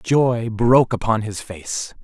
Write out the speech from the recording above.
Joy broke upon his face.